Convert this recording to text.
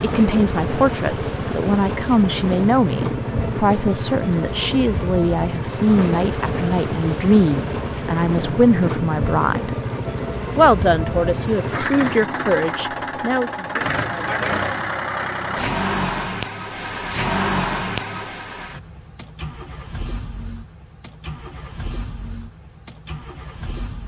It contains my portrait, that when I come she may know me, for I feel certain that she is the lady I have seen night after night in a dream, and I must win her for my bride." "Well done, Tortoise, you have proved your courage. Now..."